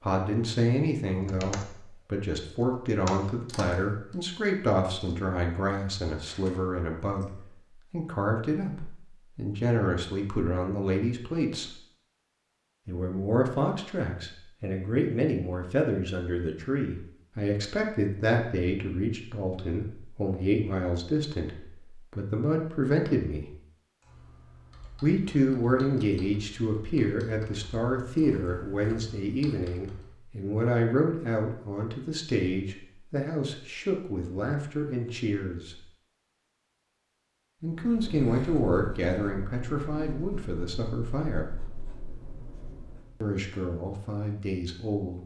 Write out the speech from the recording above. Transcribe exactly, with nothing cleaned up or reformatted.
Pod didn't say anything, though, but just forked it onto the platter and scraped off some dry grass and a sliver and a bug, and carved it up, and generously put it on the ladies' plates. There were more fox tracks, and a great many more feathers under the tree. I expected that day to reach Dalton, only eight miles distant, but the mud prevented me. We two were engaged to appear at the Star Theater Wednesday evening, and when I rode out onto the stage, the house shook with laughter and cheers. And Coonskin went to work gathering petrified wood for the supper fire. Irish girl, five days old,